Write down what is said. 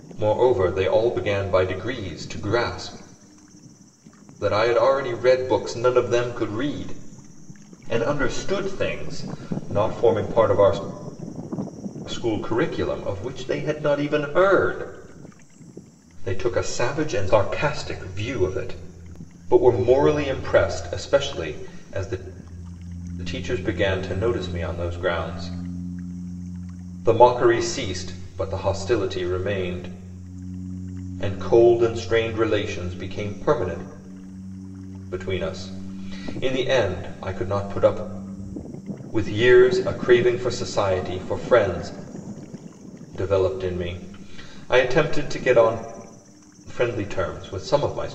Moreover, they all began by degrees to grasp that I had already read books none of them could read, and understood things not forming part of our school curriculum, of which they had not even heard. They took a savage and sarcastic view of it, but were morally impressed, especially as the teachers began to notice me on those grounds. The mockery ceased, but the hostility remained, and cold and strained relations became permanent between us. In the end, I could not put up with years. A craving for society, for friends, developed in me. I attempted to get on friendly terms with some of my